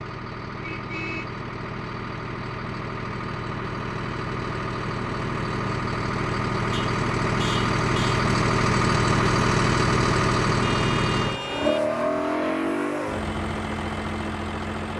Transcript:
(no speech)